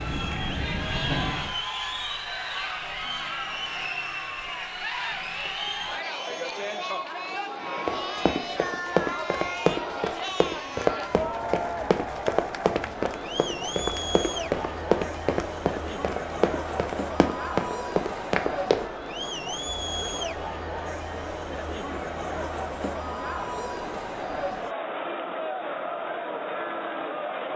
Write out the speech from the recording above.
(no speech)